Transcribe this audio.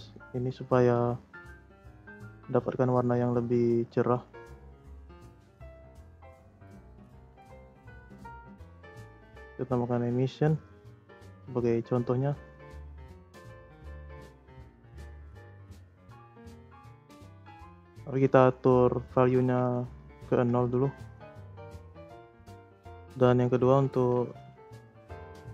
ini supaya mendapatkan warna yang lebih cerah. Kita tambahkan emission sebagai contohnya. Lalu kita atur value-nya ke 0 dulu. Dan yang kedua untuk